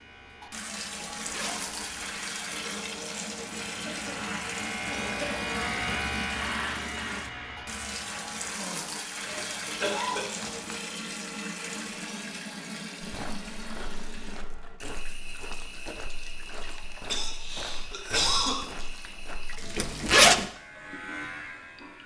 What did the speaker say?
(no speech)